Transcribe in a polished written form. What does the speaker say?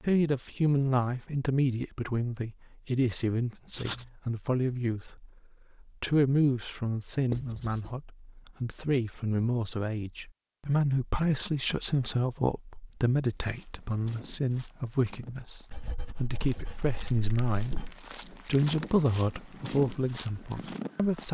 period of human life intermediate between the idiocy of infancy and the folly of youth, 2 removes from the sin of manhood, and 3 from remorse of age. A man who piously shuts himself up to meditate upon the sin of wickedness, and to keep it fresh in his mind, joins a brotherhood of awful examples. The